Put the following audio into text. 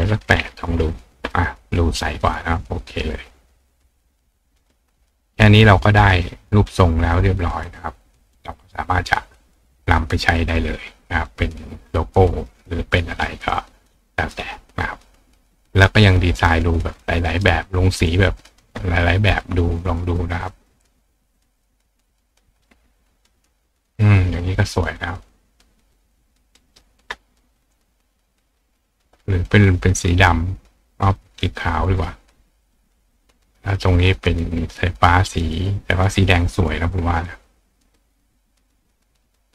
สัก8ลองดูรูใสกว่านะครับโอเคเลยแค่นี้เราก็ได้รูปทรงแล้วเรียบร้อยนะครับเราก็สามารถจะนำไปใช้ได้เลยนะครับเป็นโลโก้หรือเป็นอะไรก็แล้วแต่นะครับแล้วก็ยังดีไซน์ดูแบบหลายๆแบบลงสีแบบหลายๆแบบดูลองดูนะครับอย่างนี้ก็สวยนะครับหรือเป็นสีดำเอาสีขาวดีกว่าแล้วตรงนี้เป็นสายฟ้าสีแต่ว่าสีแดงสวยนะผมว่านะ